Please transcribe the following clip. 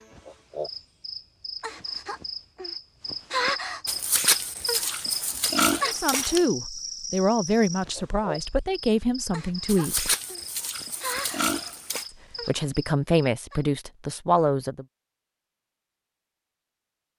Some too. They were all very much surprised, but they gave him something to eat. Which has become famous, produced the swallows of the